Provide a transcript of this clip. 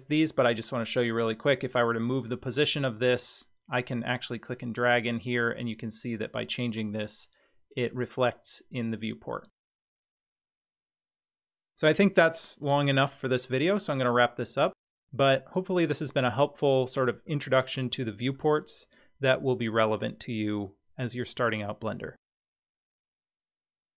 these, but I just want to show you really quick. If I were to move the position of this, I can actually click and drag in here, and you can see that by changing this, it reflects in the viewport. So I think that's long enough for this video, so I'm going to wrap this up. But hopefully this has been a helpful sort of introduction to the viewports that will be relevant to you as you're starting out Blender.